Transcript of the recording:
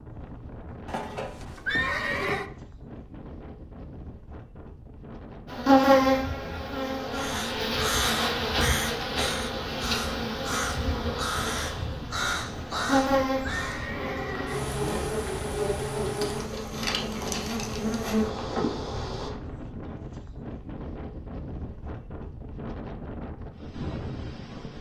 (no speech)